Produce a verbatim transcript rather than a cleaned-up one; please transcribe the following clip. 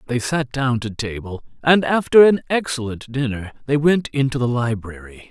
They sat down to table, and after an excellent dinner, they went into the library.